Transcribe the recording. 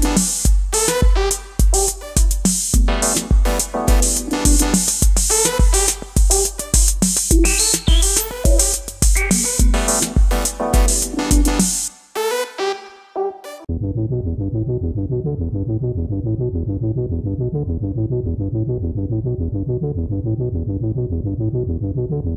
(no speech)